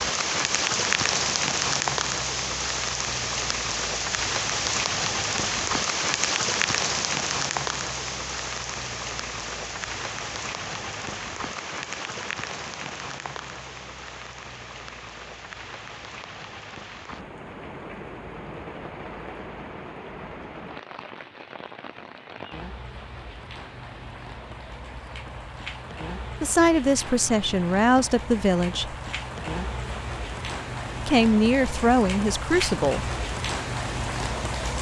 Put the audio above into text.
The sight of this procession roused up the village. Came near throwing his crucible.